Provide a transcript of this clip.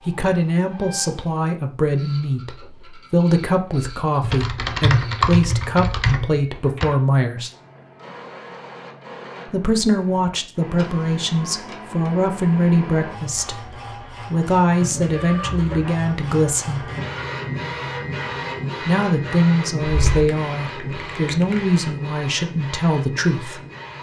He cut an ample supply of bread and meat, filled a cup with coffee, and placed cup and plate before Myers. The prisoner watched the preparations for a rough and ready breakfast, with eyes that eventually began to glisten. Now that things are as they are, there's no reason why I shouldn't tell the truth.